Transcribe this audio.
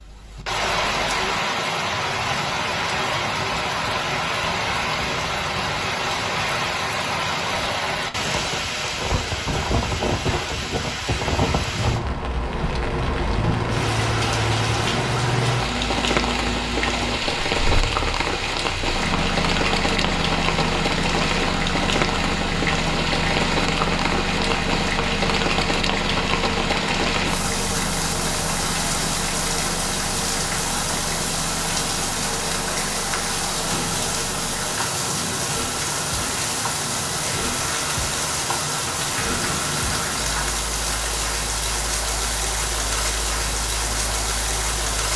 (no speech)